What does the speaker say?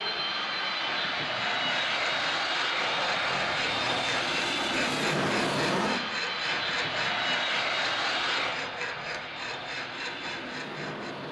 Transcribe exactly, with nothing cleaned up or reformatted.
(no speech)